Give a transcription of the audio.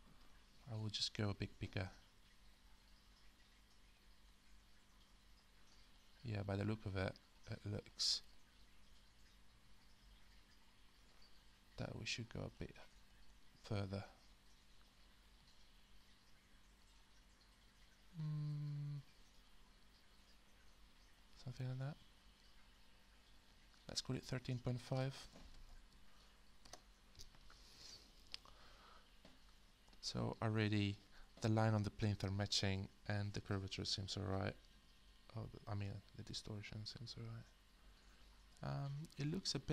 I will just go a bit bigger. Yeah, by the look of it, it looks that we should go a bit further. Something like that. Let's call it 13.5. So already the line on the plinth are matching and the curvature seems alright. Oh, I mean the distortion seems alright. It looks a bit